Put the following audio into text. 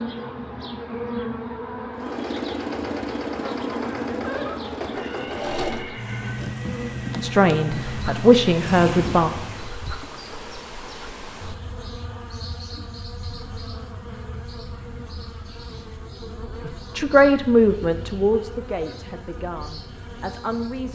Strained at wishing her goodbye. Retrograde movement towards the gate had begun, as unreasonable